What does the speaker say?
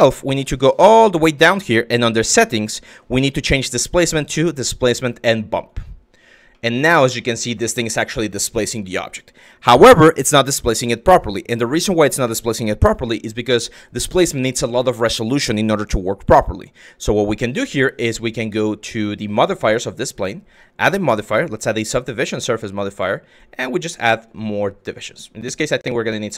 we need to go all the way down here, and under settings, we need to change displacement to displacement and bump. And now, as you can see, this thing is actually displacing the object. However, it's not displacing it properly. And the reason why it's not displacing it properly is because displacement needs a lot of resolution in order to work properly. So what we can do here is we can go to the modifiers of this plane, add a modifier. Let's add a subdivision surface modifier, and we just add more divisions. In this case, I think we're going to need